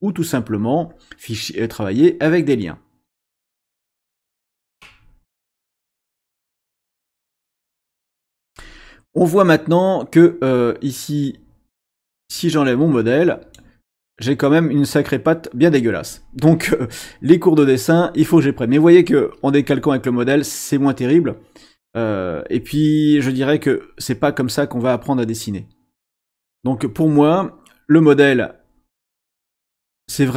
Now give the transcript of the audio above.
ou tout simplement travailler avec des liens. On voit maintenant que ici, si j'enlève mon modèle, j'ai quand même une sacrée patte bien dégueulasse. Donc les cours de dessin, il faut que j'ai prenne. Mais vous voyez que en décalquant avec le modèle, c'est moins terrible. Et puis je dirais que c'est pas comme ça qu'on va apprendre à dessiner. Donc pour moi, le modèle, c'est vrai.